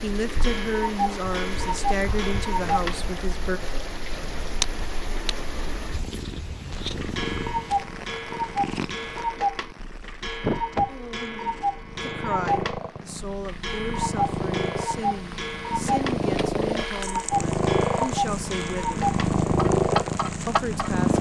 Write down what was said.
He lifted her in his arms and staggered into the house with his burden. The cry, the soul of pure suffering, sin against mankind, who shall say whither? Alfred's passing.